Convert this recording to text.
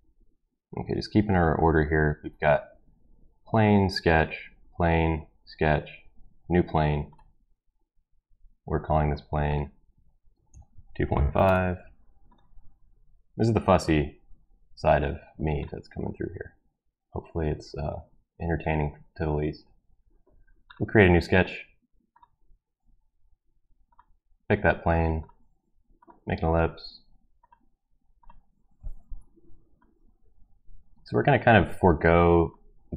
Okay, just keeping our order here, we've got plane, sketch, new plane. We're calling this plane 2.5. This is the fussy side of me that's coming through here. Hopefully it's entertaining to the least. We'll create a new sketch. Pick that plane, make an ellipse. So we're going to kind of forego